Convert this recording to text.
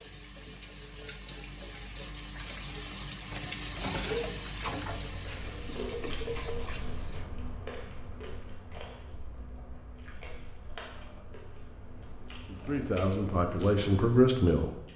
$3,000 population per grist mill.